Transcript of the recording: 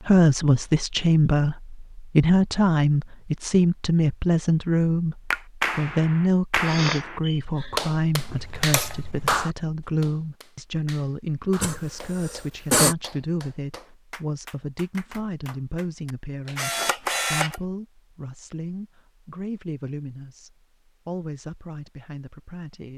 Hers was this chamber. In her time it seemed to me a pleasant room, where then no cloud of grief or crime had cursed it with a settled gloom. This general, including her skirts which had much to do with it, was of a dignified and imposing appearance, ample, rustling, gravely voluminous, always upright behind the proprieties.